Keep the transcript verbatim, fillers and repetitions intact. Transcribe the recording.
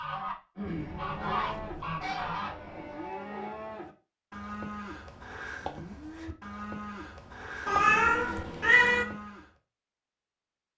(no speech)